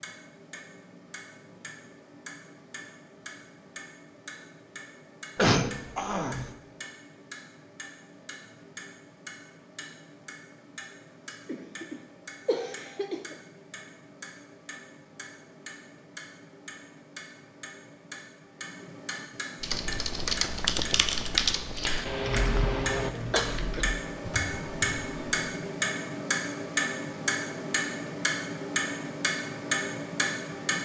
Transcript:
Ah.